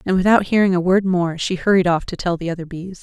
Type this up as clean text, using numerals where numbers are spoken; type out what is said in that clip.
and without hearing a word more, she hurried off to tell the other bees.